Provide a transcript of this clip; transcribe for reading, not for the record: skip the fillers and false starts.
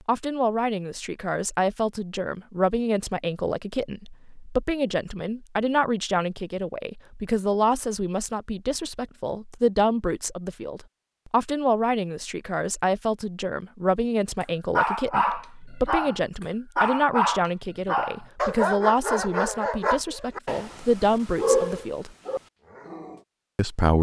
Often while riding the streetcars, I felt a germ rubbing against my ankle like a kitten. But being a gentleman, I did not reach down and kick it away, because the law says we must not be disrespectful to the dumb brutes of the field. Often while riding the streetcars, I felt a germ rubbing against my ankle like a kitten. But being a gentleman, I did not reach down and kick it away, because the law says we must not be disrespectful to the dumb brutes of the field. Power.